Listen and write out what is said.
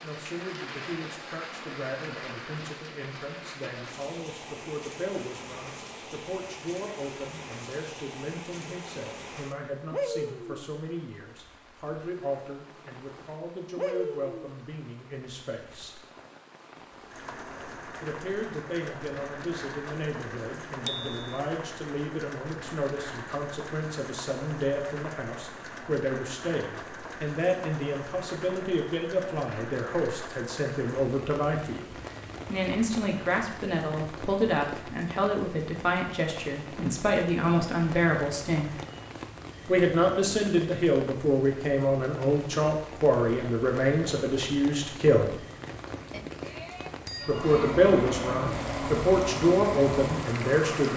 Now, sir, the Helix preps the driver by returns at the entrance, then almost before the bell was rung, the porch door opened, and there stood Linton himself, whom I had not seen for so many years, hardly altered, and with all the joy of welcome beaming in his face. It appeared that they had been on a visit in the neighborhood, and had been obliged to leave at a moment's notice in consequence of a sudden death in the house where they were staying, and that in the impossibility of getting a fly, their host had sent him over to Byfield. Nan instantly grasped the nettle, pulled it up, and held it with a defiant gesture, in spite of the almost unbearable sting. We had not descended the hill before we came on an old chalk quarry and the remains of a disused kiln. Before the bell was rung, the porch door opened, and there stood